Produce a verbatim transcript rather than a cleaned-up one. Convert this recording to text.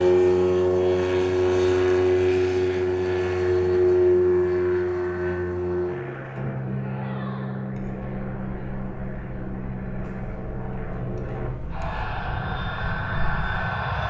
(no speech)